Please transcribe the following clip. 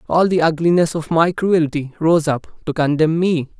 All the ugliness of my cruelty rose up to condemn me.